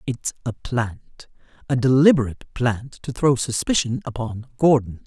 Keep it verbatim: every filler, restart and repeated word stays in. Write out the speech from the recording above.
It's a plant, a deliberate plant to throw suspicion upon Gordon.